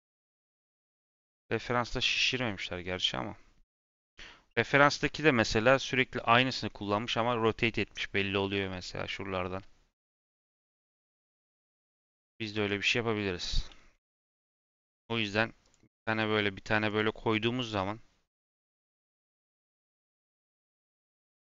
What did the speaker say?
Referansta şişirmemişler gerçi ama. Referanstaki de mesela sürekli aynısını kullanmış ama rotate etmiş belli oluyor mesela şuralardan. Biz de öyle bir şey yapabiliriz. O yüzden bir tane böyle koyduğumuz zaman